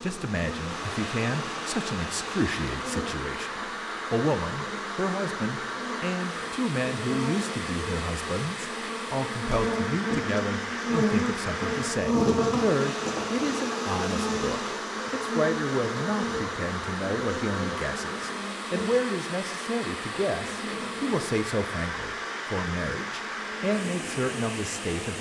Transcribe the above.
Just imagine, if you can, such an excruciating situation. A woman, her husband, and two men who used to be her husbands, all compelled to meet together and think of something to say. Third, it is an honest book. Its writer will not pretend to know what he only guesses. And where it is necessary to guess, he will say so frankly, for marriage, and make certain of the state of